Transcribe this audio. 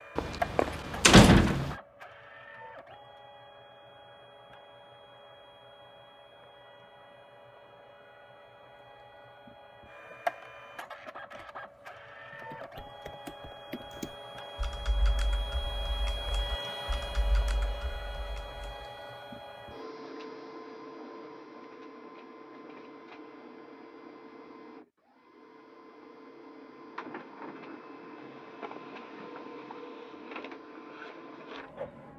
(no speech)